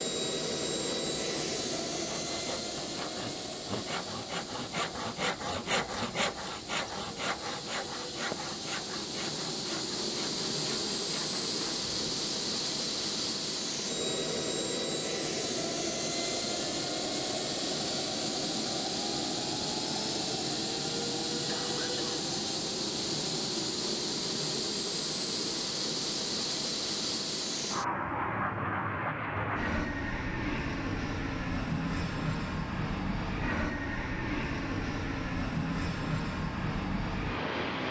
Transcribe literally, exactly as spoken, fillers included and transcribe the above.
(no speech)